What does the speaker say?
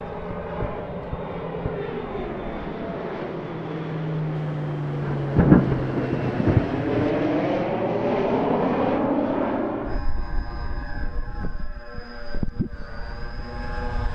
(no speech)